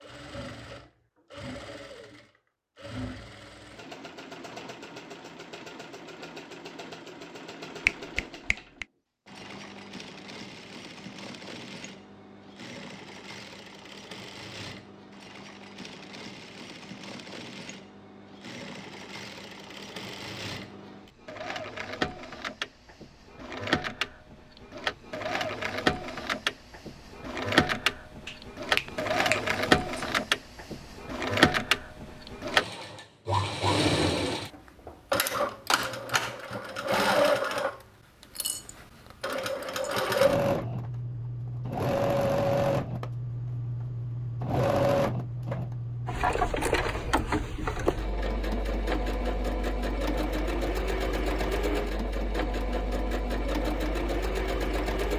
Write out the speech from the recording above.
(no speech)